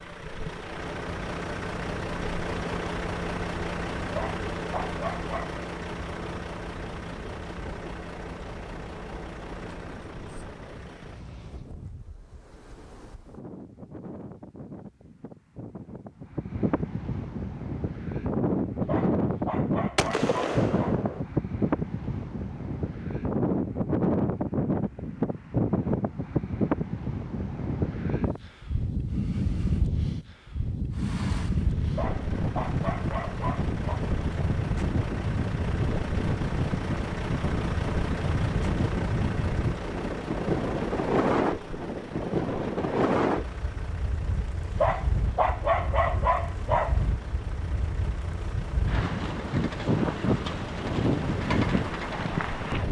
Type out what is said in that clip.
(no speech)